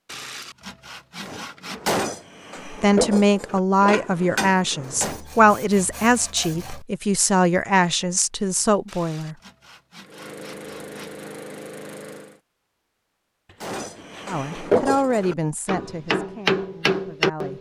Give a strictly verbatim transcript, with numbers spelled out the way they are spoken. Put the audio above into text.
than to make a lye of your ashes, while it is as cheap if you sell your ashes to the soap boiler. Had already been sent to his camp in Napa Valley.